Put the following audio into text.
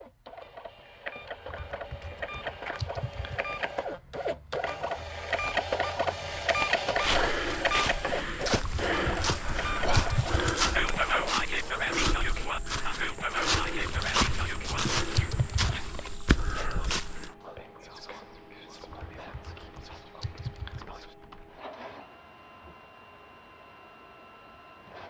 (no speech)